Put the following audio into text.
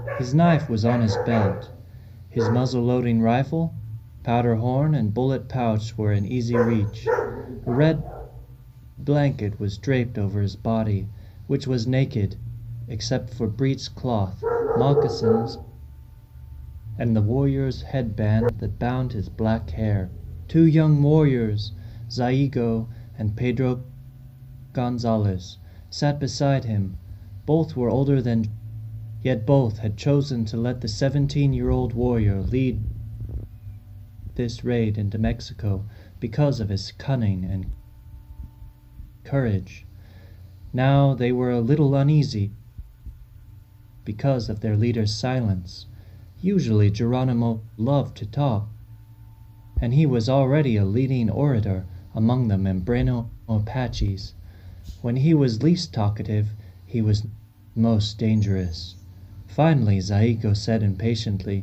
His knife was on his belt. His muzzle-loading rifle, powder horn, and bullet pouch were in easy reach. A red blanket was draped over his body, which was naked, except for breech cloth, moccasins, and the warrior's headband that bound his black hair. 2 young warriors, Zayigo and Pedro Gonzalez, sat beside him. Both were older than, yet both had chosen to let the 17-year-old warrior lead this raid into Mexico because of his cunning and courage. Now they were a little uneasy because of their leader's silence. Usually Geronimo loved to talk, and he was already a leading orator among the Membreno Apaches. When he was least talkative, he was most dangerous. Finally, Zayigo said impatiently,